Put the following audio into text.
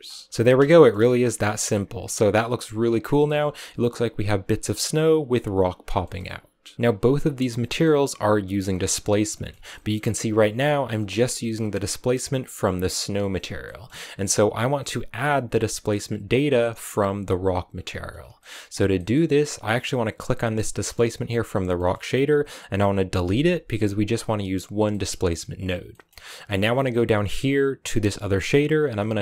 So there we go, it really is that simple. So that looks really cool now. It looks like we have bits of snow with rock popping out. Now both of these materials are using displacement, but you can see right now I'm just using the displacement from the snow material. And so I want to add the displacement data from the rock material. So to do this, I actually want to click on this displacement here from the rock shader, and I want to delete it because we just want to use one displacement node. I now want to go down here to this other shader, and I'm going to